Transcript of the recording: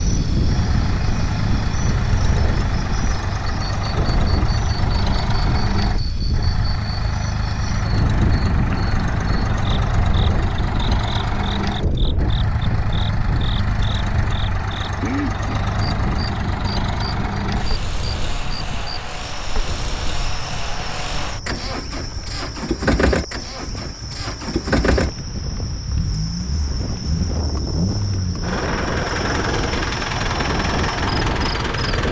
(no speech)